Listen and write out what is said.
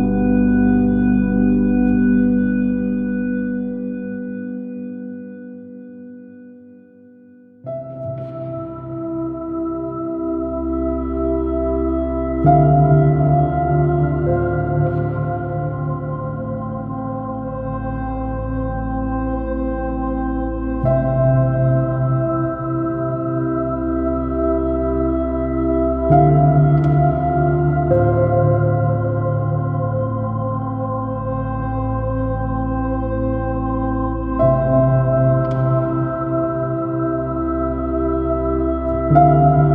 (no speech)